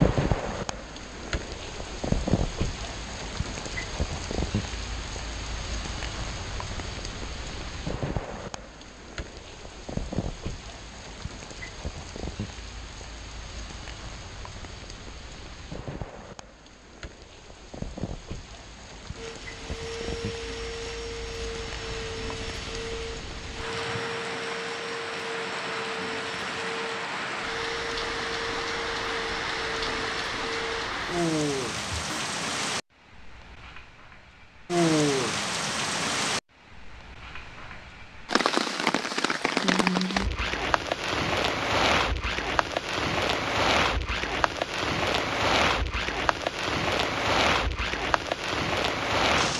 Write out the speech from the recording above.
(no speech)